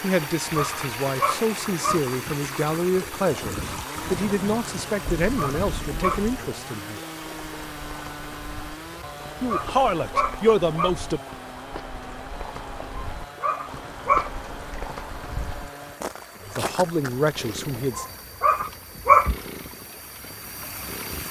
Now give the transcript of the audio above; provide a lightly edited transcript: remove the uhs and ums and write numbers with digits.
He had dismissed his wife so sincerely from his gallery of pleasures that he did not suspect that anyone else would take an interest in her. You harlot! You're the most... The hobbling wretches whom he had...